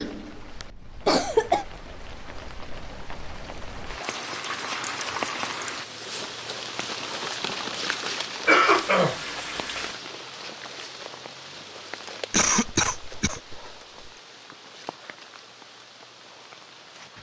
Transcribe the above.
(no speech)